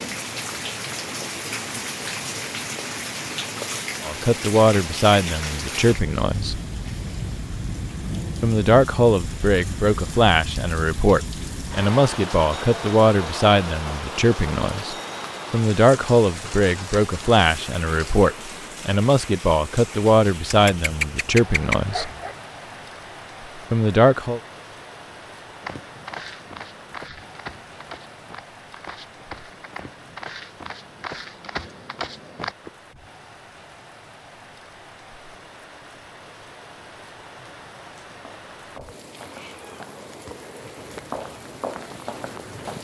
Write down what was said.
I'll cut the water beside them with a chirping noise. From the dark hull of the brig broke a flash and a report, and a musket ball cut the water beside them with a chirping noise. From the dark hull of the brig broke a flash and a report, and a musket ball cut the water beside them with a chirping noise. From the dark hull...